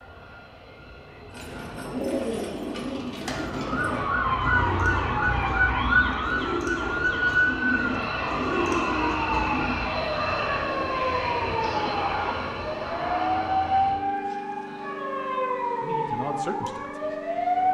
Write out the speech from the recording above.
Circumstance.